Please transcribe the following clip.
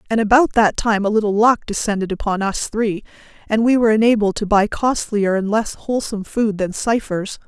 And about that time a little luck descended upon us 3, and we were enabled to buy costlier and less wholesome food than ciphers.